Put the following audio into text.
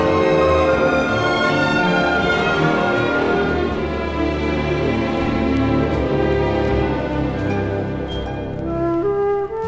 (no speech)